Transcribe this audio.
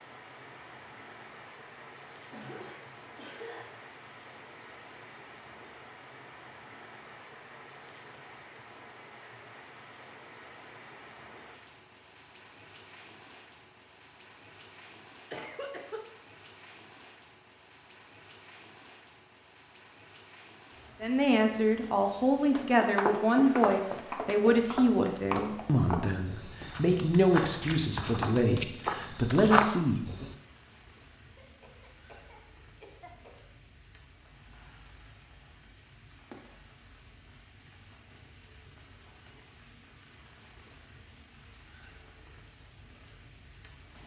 Then they answered, all holding together with one voice, they would as he would do. Come on then, make no excuses for delay, but let us see.